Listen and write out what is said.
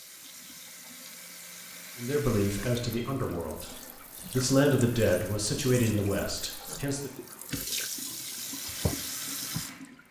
In their belief as to the underworld, this land of the dead was situated in the west, hence